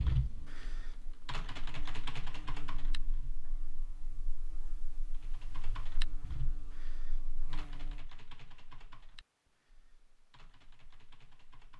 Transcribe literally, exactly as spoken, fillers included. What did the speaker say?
(no speech)